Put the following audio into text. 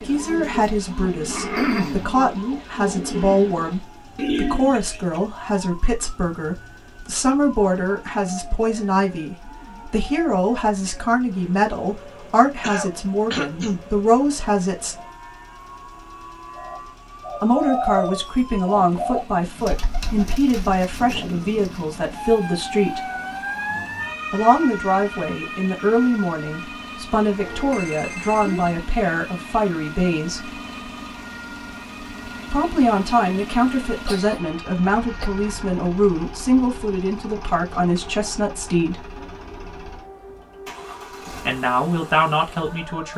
Caesar had his Brutus, the cotton has its bollworm, the chorus girl has her Pittsburgher, the summer boarder has his poison ivy, the hero has his Carnegie medal, art has its Morgan, the rose has its... A motor car was creeping along foot by foot, impeded by a freshet of vehicles that filled the street. Along the driveway, in the early morning, spun a Victoria drawn by a pair of fiery bays. Promptly on time, the counterfeit presentment of mounted policeman O'Roon single-footed into the park on his chestnut steed. And now wilt thou not help me to a